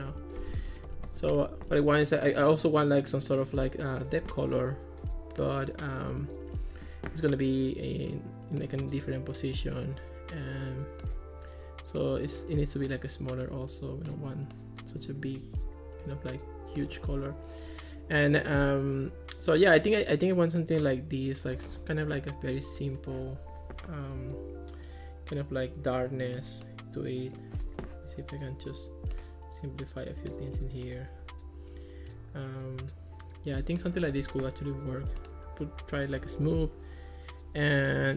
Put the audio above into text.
now. So what I want is I also want like some sort of like depth color, but it's gonna be in like a different position, and so it needs to be like a smaller also. We don't want such a big kind of like huge color. And so yeah, I think I want something like this, like kind of like a very simple kind of like darkness to it. Let's see if I can just simplify a few things in here. Yeah, I think something like this could actually work. Try like a smooth, and